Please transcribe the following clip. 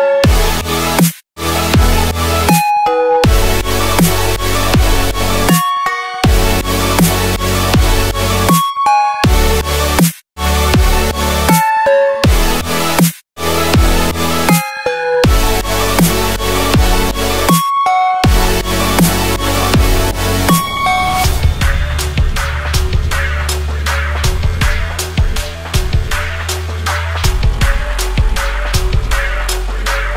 (no speech)